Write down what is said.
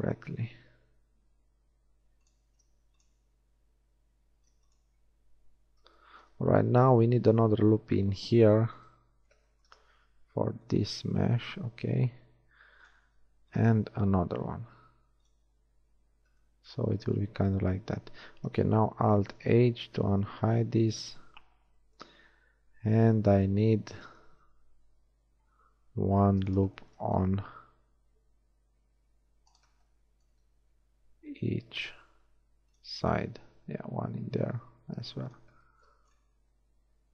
correctly. Right now we need another loop in here for this mesh, okay, and another one, so it will be kind of like that. Okay, now Alt H to unhide this, and I need one loop on each side. Yeah, one in there as well.